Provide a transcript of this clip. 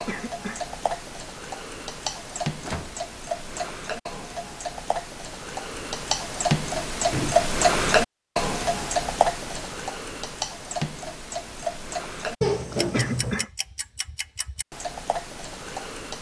(no speech)